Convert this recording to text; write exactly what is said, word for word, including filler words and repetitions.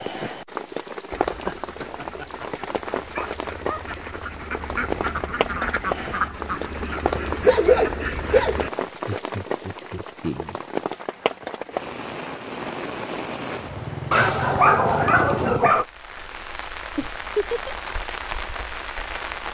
(no speech)